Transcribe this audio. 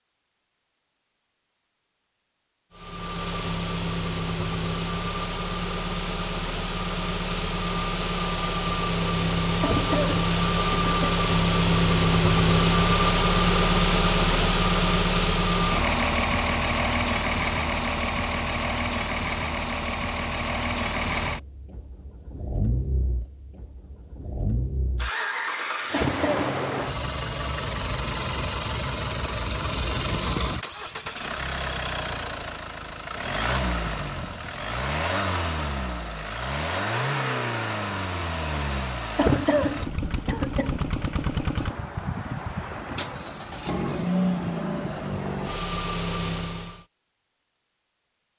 (no speech)